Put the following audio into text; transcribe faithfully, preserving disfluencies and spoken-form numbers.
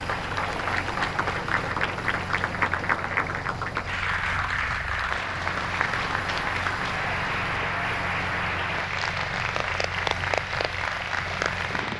(no speech)